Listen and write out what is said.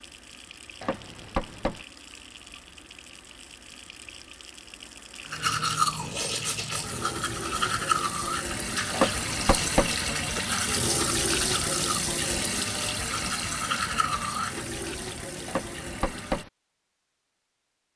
(no speech)